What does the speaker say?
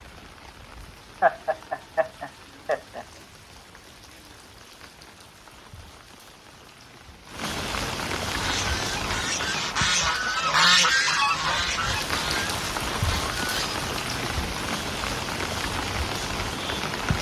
(no speech)